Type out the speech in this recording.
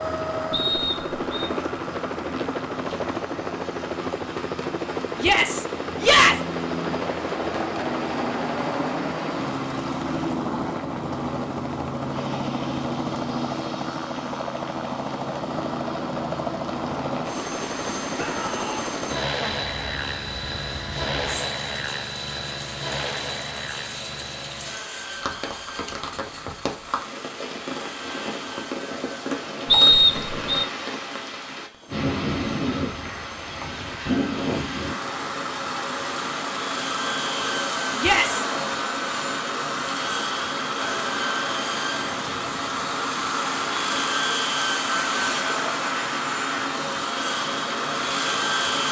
Yes! Yes! Yes!